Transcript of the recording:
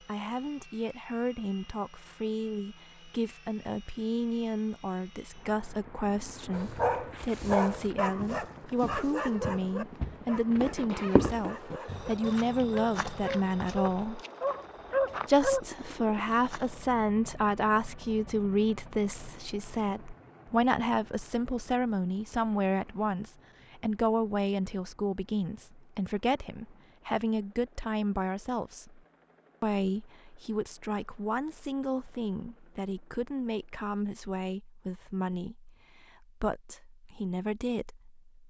I haven't yet heard him talk freely, give an opinion, or discuss a question," said Nancy Ellen. "You are proving to me, and admitting to yourself, that you never loved that man at all." "Just for half a cent I'd ask you to read this," she said. "Why not have a simple ceremony somewhere at once, and go away until school begins, and forget him, having a good time by ourselves? Why, he would strike one single thing that he couldn't make come his way with money. But he never did."